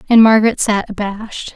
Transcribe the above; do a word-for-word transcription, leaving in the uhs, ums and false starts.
and Margaret sat abashed.